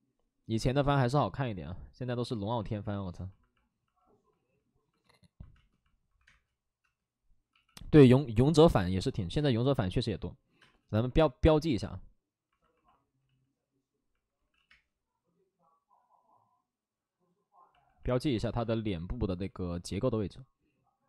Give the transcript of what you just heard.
以前的番还是好看一点啊，现在都是龙傲天番，我操！对，勇者反也是挺，现在勇者反确实也多，咱们标记一下。标记一下它的脸部的那个结构的位置。